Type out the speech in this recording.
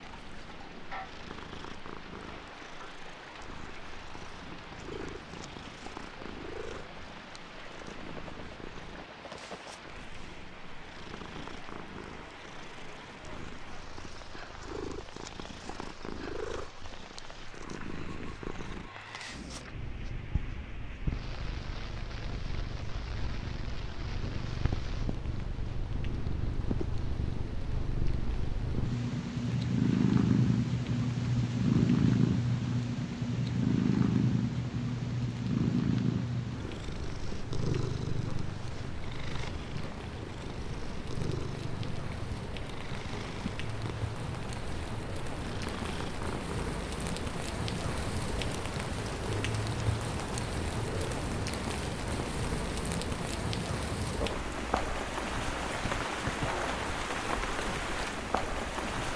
(no speech)